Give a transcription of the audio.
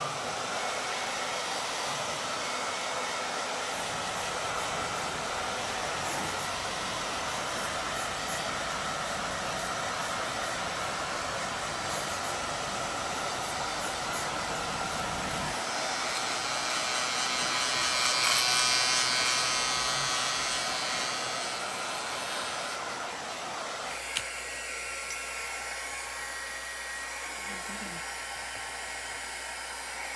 (no speech)